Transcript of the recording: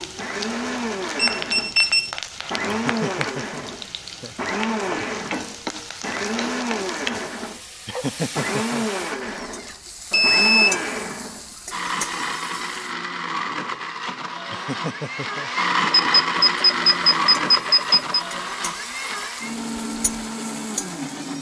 (no speech)